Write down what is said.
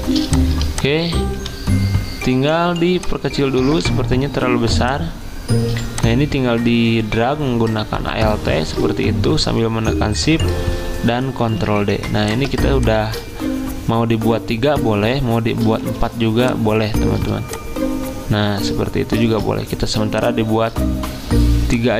Oke, tinggal diperkecil dulu, sepertinya terlalu besar. Nah, ini tinggal di drag menggunakan Alt seperti itu sambil menekan Shift dan Ctrl D. Nah, ini kita udah mau dibuat 3 boleh, mau dibuat 4 juga boleh teman-teman. Nah, seperti itu juga boleh. Kita sementara dibuat 3